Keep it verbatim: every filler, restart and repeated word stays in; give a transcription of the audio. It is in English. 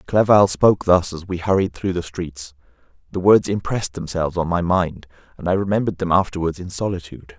Clerval spoke thus as we hurried through the streets. The words impressed themselves on my mind, and I remembered them afterwards in solitude.